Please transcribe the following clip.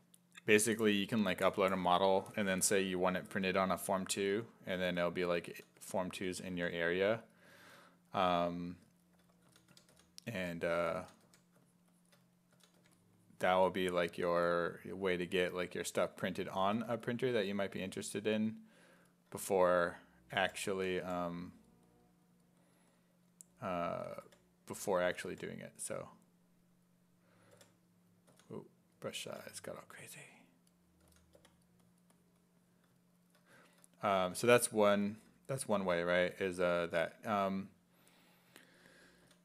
basically you can like upload a model and then say you want it printed on a Form 2, and then it'll be like Form 2s in your area. That will be like your way to get like your stuff printed on a printer that you might be interested in before actually doing it. So, ooh, brush size got all crazy. So that's one way, right? Is that.